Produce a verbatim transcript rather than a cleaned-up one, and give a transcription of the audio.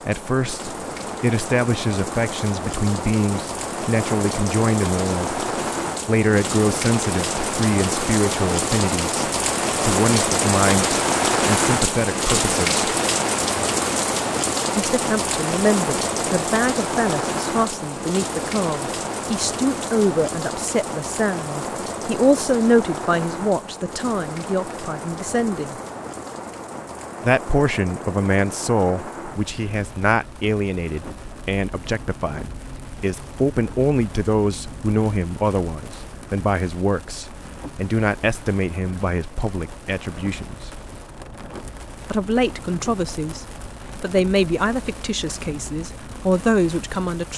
At first, it establishes affections between beings naturally conjoined in the world. Later, it grows sensitive to free and spiritual affinities, to oneness of mind and sympathetic purposes. Mister Hampton remembered that a bag of ballast was fastened beneath the car. He stooped over and upset the sand. He also noted by his watch the time he occupied in descending. That portion of a man's soul which he has not alienated and objectified is open only to those who know him otherwise than by his works, and do not estimate him by his public attributions. But of late controversies, but they may be either fictitious cases, or those which come under